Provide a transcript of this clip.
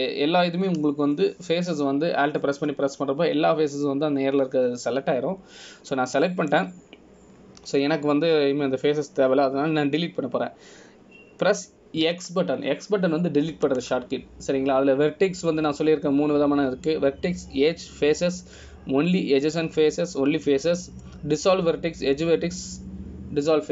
எல்லா இதுவுமே உங்களுக்கு வந்து ஃபேஸஸ் வந்து ஆல்ட்டை ப்ரெஸ் பண்ணுறப்போ எல்லா ஃபேஸஸும் வந்து அந்த ஏரில் இருக்க செலக்ட் ஆயிரும். ஸோ நான் செலக்ட் பண்ணிட்டேன். ஸோ எனக்கு வந்து இனிமேல் அந்த ஃபேஸஸ் தேவையில்லை, அதனால் நான் டிலீட் பண்ண போகிறேன். ப்ரெஸ் எக்ஸ் பட்டன் வந்து டிலீட் பண்ணுற ஷார்ட்கட் சரிங்களா. அதில் வெர்டெக்ஸ் வந்து நான் சொல்லியிருக்கேன் 3 விதமான இருக்குது. Vertex, edge, faces, only edges and faces, only faces, dissolve vertex, edge vertex, dissolve